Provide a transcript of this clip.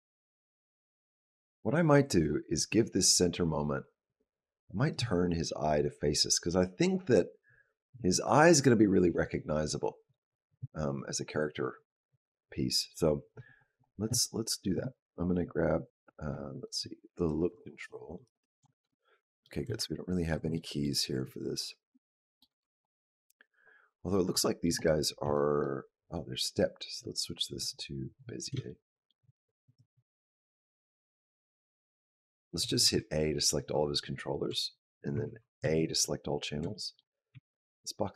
What I might do is give this center moment, I might turn his eye to face us because I think that his eye is going to be really recognizable as a character piece. So let's do that. I'm going to grab, let's see, the look control. Okay, good. So we don't really have any keys here for this. Although it looks like these guys are, oh, they're stepped. So let's switch this to Bezier. Let's just hit A to select all of his controllers, and then A to select all channels. This box